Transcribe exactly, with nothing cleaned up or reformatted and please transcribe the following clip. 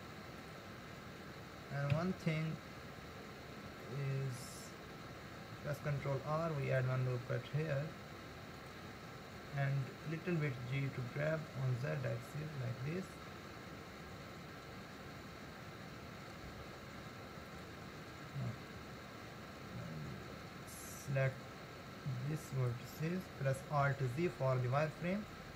And one thing is press Control R, we add one loop cut here, and little bit G to grab on Z axis like this. Select this vertices, press Alt Z for the wireframe,